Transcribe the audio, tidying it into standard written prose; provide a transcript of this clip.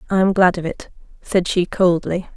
"I'm glad of it," said she coldly.